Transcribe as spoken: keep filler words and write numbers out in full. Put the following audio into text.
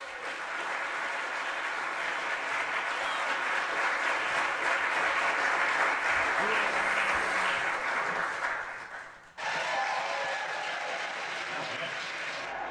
(no speech)